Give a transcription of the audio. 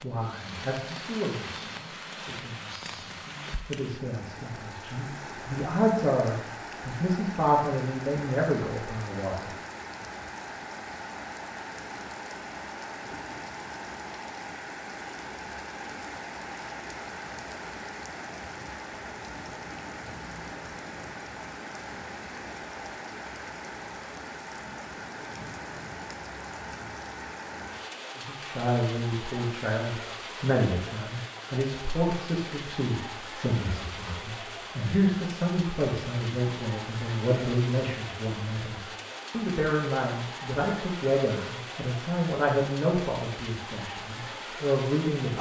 Why, that's the source. For this stuff, actually. The odds are, if Mrs. Possum may never go upon the water. Tries really cool trailer. Many a time. And his poor sister too, said Mrs. Possum. And here's the sunny place on his eggplant where one day meshes one another. To bear in mind that I took Wegg on at a time when I had no thought of being fashionable or of leading the